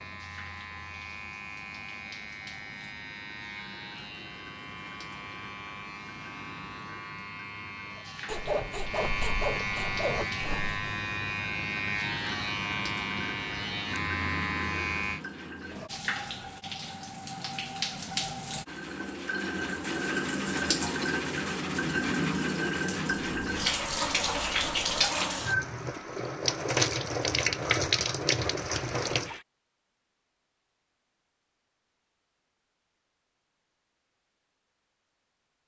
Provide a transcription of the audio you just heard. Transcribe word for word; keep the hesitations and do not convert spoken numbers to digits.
(no speech)